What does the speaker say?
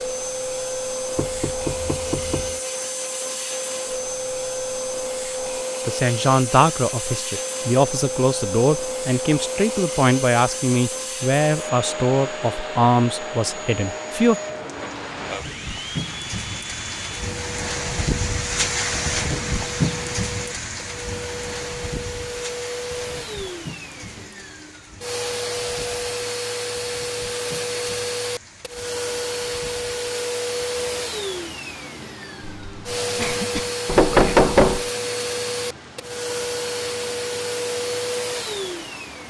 The St. Jean d'Acre of history. The officer closed the door and came straight to the point by asking me where our store of arms was hidden. Phew!